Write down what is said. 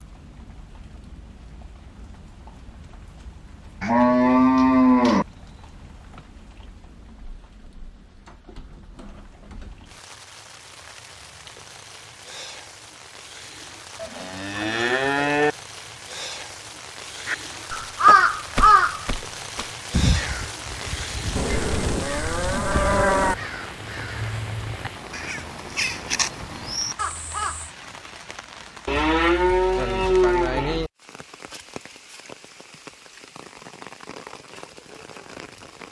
(no speech)